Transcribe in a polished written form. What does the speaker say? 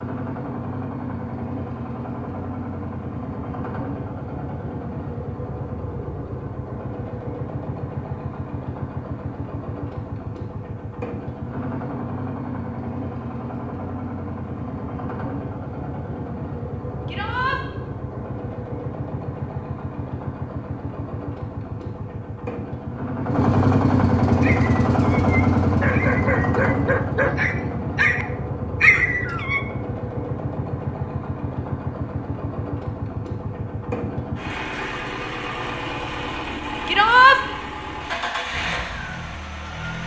Get off!